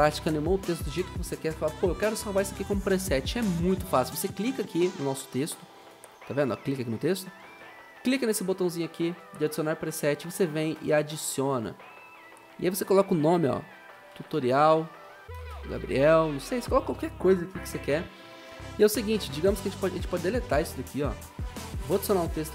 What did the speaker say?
prática, animou o texto do jeito que você quer, fala, pô, eu quero salvar isso aqui como preset. É muito fácil. Você clica aqui no nosso texto, tá vendo? Ó, clica aqui no texto, clica nesse botãozinho aqui de adicionar preset, você vem e adiciona. E aí você coloca o nome, ó, tutorial, Gabriel, não sei, você coloca qualquer coisa aqui que você quer. E é o seguinte, digamos que a gente pode deletar isso daqui, ó. Vou adicionar um texto